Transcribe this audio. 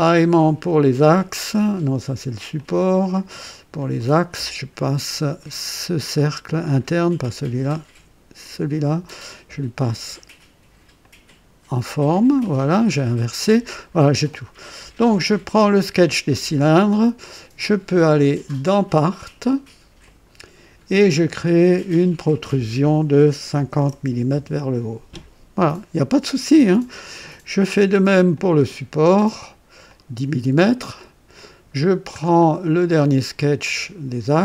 Pareillement pour les axes, non ça c'est le support. Pour les axes, je passe ce cercle interne, pas celui-là, celui-là, je le passe en forme, voilà, j'ai inversé, voilà, j'ai tout. Donc je prends le sketch des cylindres, je peux aller dans Part, et je crée une protrusion de 50 mm vers le haut. Voilà, il n'y a pas de souci, hein. Je fais de même pour le support, 10 mm. Je prends le dernier sketch des axes.